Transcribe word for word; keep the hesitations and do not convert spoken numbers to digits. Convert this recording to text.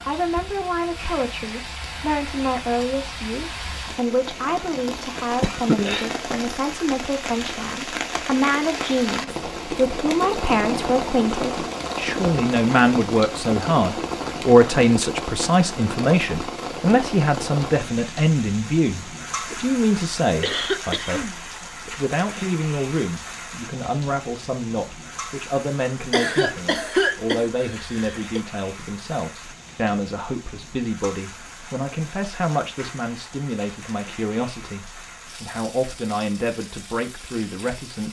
I remember a line of poetry learned in my earliest youth, and which I believe to have emanated from a sentimental Frenchman, a man of genius, with whom my parents were acquainted. Surely no man would work so hard, or attain such precise information, unless he had some definite end in view. What do you mean to say, I said, that without leaving your room, you can unravel some knot which other men can make nothing of, although they have seen every detail for themselves, down as a hopeless busybody, when I confess how much this man stimulated my curiosity, and how often I endeavoured to break through the reticence